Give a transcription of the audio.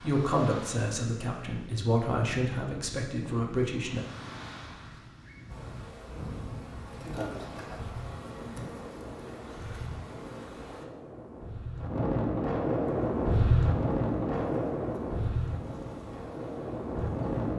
"Your conduct, sir," said the captain, "is what I should have expected from a British navy."